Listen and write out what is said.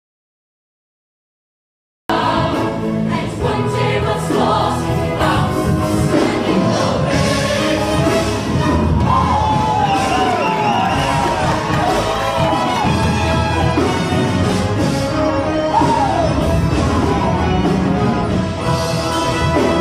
(no speech)